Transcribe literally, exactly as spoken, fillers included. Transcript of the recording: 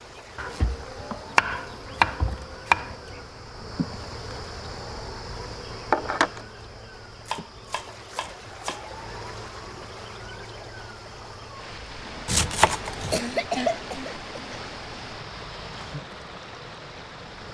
(no speech)